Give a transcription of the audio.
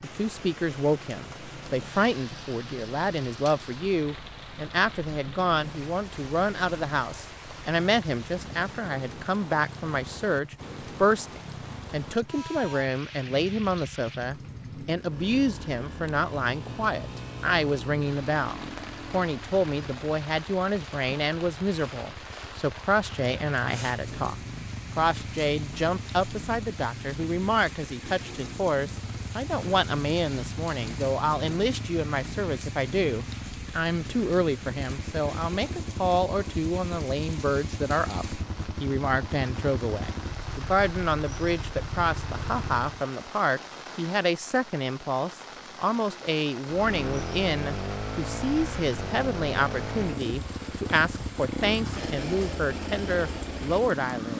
The 2 speakers woke him. They frightened poor dear lad in his love for you, and after they had gone he wanted to run out of the house, and I met him just after I had come back from my search, bursting, and took him to my room and laid him on the sofa, and abused him for not lying quiet. I was ringing the bell. Corny told me the boy had you on his brain and was miserable, so Crossjay and I had a talk. Crossjay jumped up beside the doctor, who remarked as he touched his horse, "I don't want a man this morning, though I'll enlist you in my service if I do. I'm too early for him, so I'll make a call or 2 on the lame birds that are up," he remarked, and drove away. The garden on the bridge that crossed the Ha-Ha from the park, he had a second impulse, almost a warning within, to seize his heavenly opportunity to ask for thanks and move her tender lowered eyelids.